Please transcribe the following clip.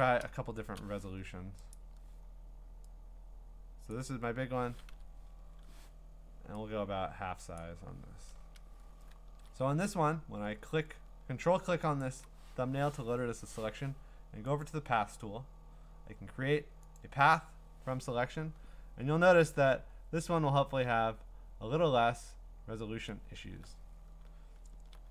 try a couple different resolutions. So this is my big one, and we'll go about half size on this. So on this one, when I control click on this thumbnail to load it as a selection and go over to the paths tool, I can create a path from selection, and you'll notice that this one will hopefully have a little less resolution issues.